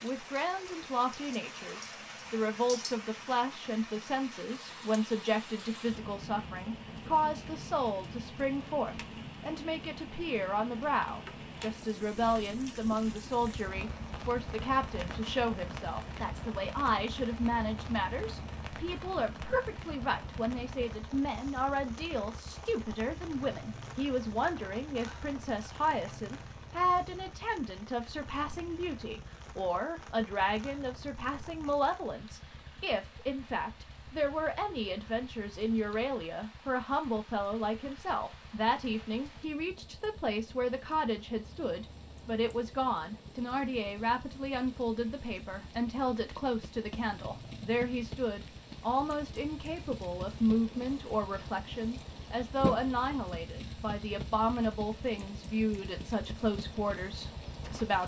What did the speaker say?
With grand and lofty natures, the revolts of the flesh and the senses, when subjected to physical suffering, cause the soul to spring forth, and make it appear on the brow, just as rebellions among the soldiery force the captain to show himself. That's the way I should have managed matters. People are perfectly right when they say that men are a deal stupider than women. He was wondering if Princess Hyacinth had an attendant of surpassing beauty, or a dragon of surpassing malevolence, if, in fact, there were any adventures in Euralia for a humble fellow like himself. That evening he reached the place where the cottage had stood, but it was gone. Thénardier rapidly unfolded the paper and held it close to the candle. There he stood, almost incapable of movement or reflection, as though annihilated by the abominable things viewed at such close quarters. "It's about